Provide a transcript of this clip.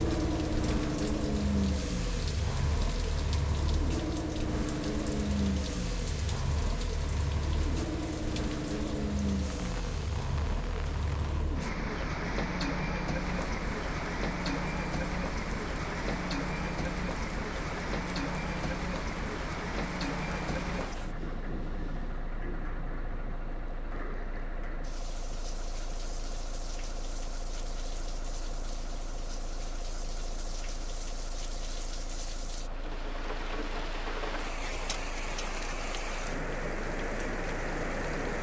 (no speech)